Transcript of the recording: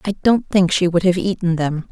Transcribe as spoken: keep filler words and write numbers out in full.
I don't think she would have eaten them.